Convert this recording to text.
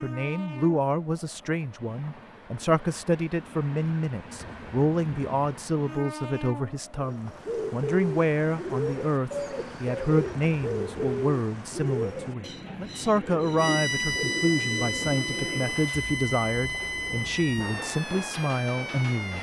Her name, Luar, was a strange one, and Sarka studied it for many minutes, rolling the odd syllables of it over his tongue, wondering where, on the earth, he had heard names or words similar to it. Let Sarka arrive at her conclusion by scientific methods if he desired, and she would simply smile anew.